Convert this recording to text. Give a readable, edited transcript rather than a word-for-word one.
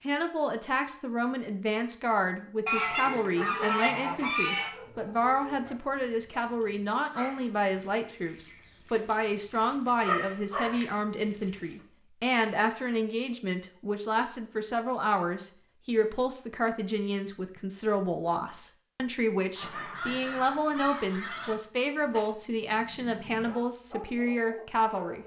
Hannibal attacks the Roman advance guard with his cavalry and light infantry, but Varro had supported his cavalry not only by his light troops, but by a strong body of his heavy armed infantry, and after an engagement which lasted for several hours, he repulsed the Carthaginians with considerable loss. Country which, being level and open, was favorable to the action of Hannibal's superior cavalry.